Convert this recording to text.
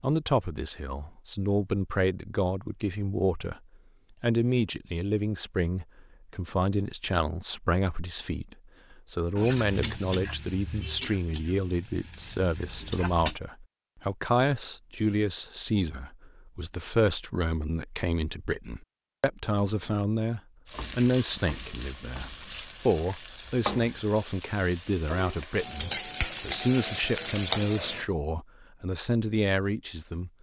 On the top of this hill, St. Alban prayed that God would give him water, and immediately a living spring, confined in its channel, sprang up at his feet, so that all men acknowledged that even the stream had yielded its service to the martyr. How Caius Julius Caesar was the first Roman that came into Britain. Reptiles are found there, and no snake can live there. For, though snakes are often carried thither out of Britain, as soon as the ship comes near the shore, and the scent of the air reaches them,